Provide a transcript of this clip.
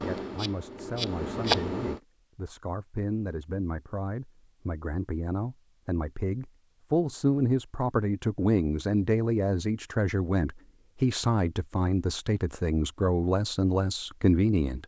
Yet I must sell my Sunday work, the scarf pin that has been my pride, my grand piano, and my pig. Full soon his property took wings, and daily as each treasure went, he sighed to find the state of things grow less and less convenient.